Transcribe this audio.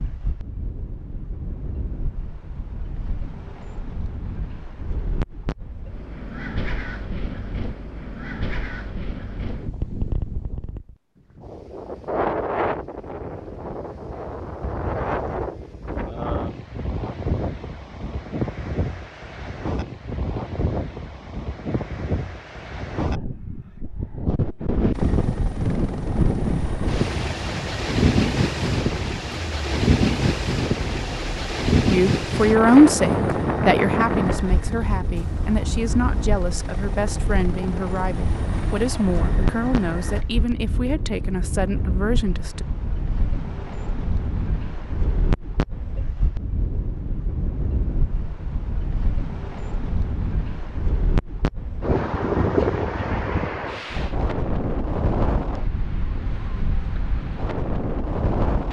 For your own sake, that your happiness makes her happy, and that she is not jealous of her best friend being her rival. What is more, the Colonel knows that even if we had taken a sudden aversion to